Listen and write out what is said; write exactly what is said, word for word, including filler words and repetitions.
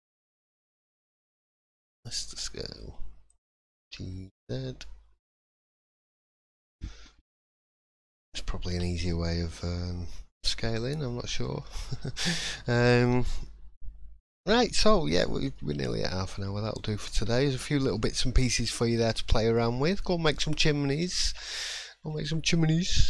Let's just go T Z. It's probably an easier way of um, scaling, I'm not sure. um, right, so yeah, we're nearly at half an hour. That'll do for today. There's a few little bits and pieces for you there to play around with. Go and make some chimneys. Go and make some chimneys.